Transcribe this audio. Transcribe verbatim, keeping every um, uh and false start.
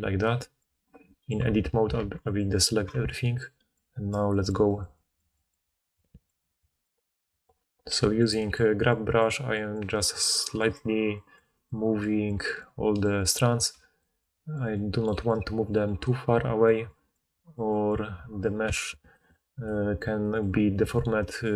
like that. In edit mode, I will deselect everything. And now let's go. So using uh, grab brush, I am just slightly moving all the strands. I do not want to move them too far away, or the mesh uh, can be deformed uh,